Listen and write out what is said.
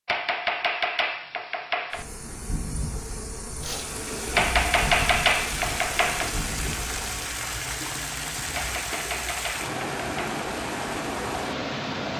(no speech)